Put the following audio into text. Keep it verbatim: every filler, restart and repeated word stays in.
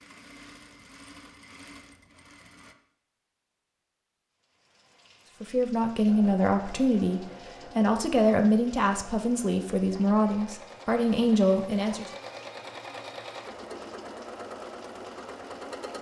For fear of not getting another opportunity, and altogether omitting to ask Puffin's leave for these maraudings. Guardian Angel, in answer to